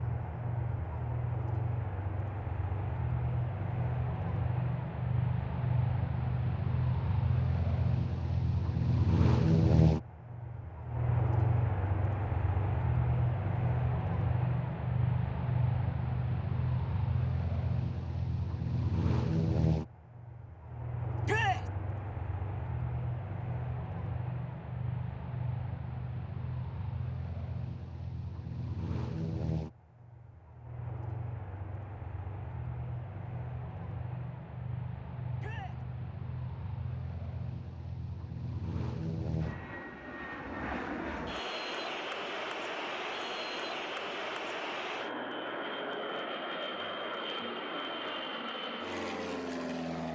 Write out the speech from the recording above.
(no speech)